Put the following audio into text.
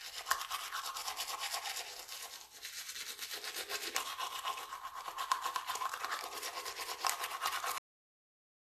(no speech)